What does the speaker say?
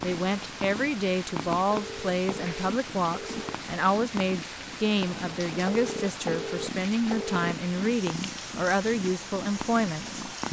They went every day to balls, plays, and public walks, and always made game of their youngest sister for spending her time in reading or other useful employments.